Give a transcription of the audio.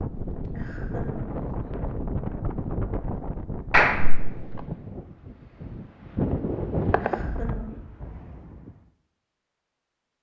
(no speech)